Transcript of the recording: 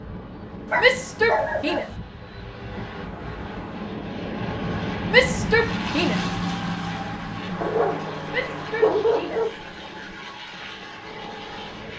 Mr. Penis. Mr. Penis. Mr. Penis.